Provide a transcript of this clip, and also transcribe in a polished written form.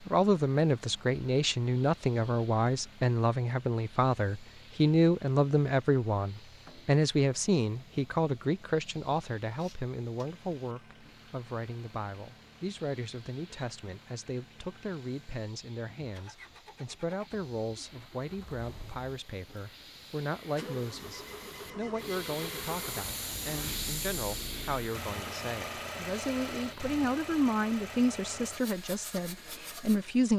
For although the men of this great nation knew nothing of our wise and loving Heavenly Father, he knew and loved them every one. And as we have seen, he called a Greek Christian author to help him in the wonderful work of writing the Bible. These writers of the New Testament, as they took their reed pens in their hands and spread out their rolls of whitey brown papyrus paper, were not like Moses. Know what you were going to talk about, and, in general, how you were going to say it. Resolutely putting out of her mind the things her sister had just said, and refusing